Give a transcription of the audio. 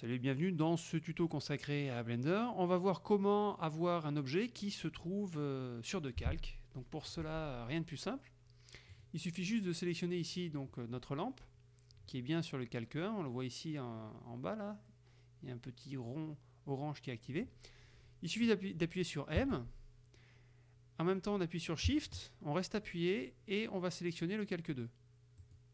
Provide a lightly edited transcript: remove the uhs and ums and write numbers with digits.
Salut et bienvenue dans ce tuto consacré à Blender. On va voir comment avoir un objet qui se trouve sur de calque. Donc pour cela, rien de plus simple. Il suffit juste de sélectionner ici donc, notre lampe, qui est bien sur le calque 1. On le voit ici en bas là. Il y a un petit rond orange qui est activé. Il suffit d'appuyer sur M. En même temps, on appuie sur Shift, on reste appuyé et on va sélectionner le calque 2.